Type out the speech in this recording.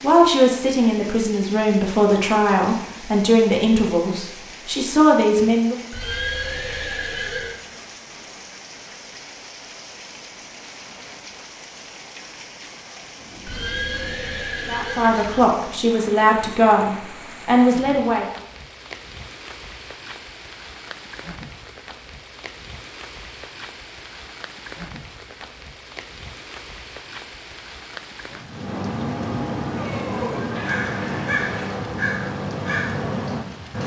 While she was sitting in the prisoner's room before the trial, and during the intervals, she saw these men look. About 5 o'clock she was allowed to go, and was led away.